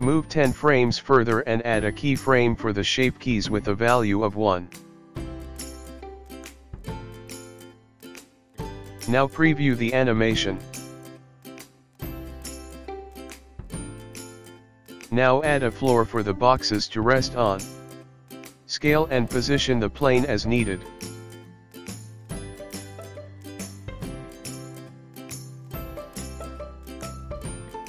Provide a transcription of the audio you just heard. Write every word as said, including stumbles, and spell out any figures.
Move ten frames further and add a keyframe for the shape keys with a value of one. Now preview the animation. Now add a floor for the boxes to rest on. Scale and position the plane as needed.